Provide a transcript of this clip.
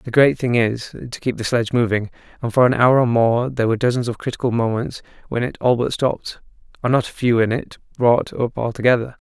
The great thing is to keep the sledge moving, and for an hour or more there were dozens of critical moments when it all but stopped, or not a few in it brought up altogether.